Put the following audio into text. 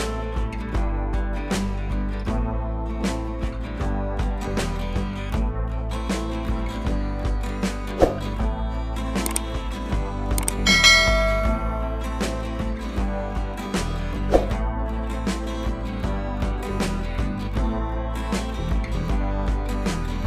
(no speech)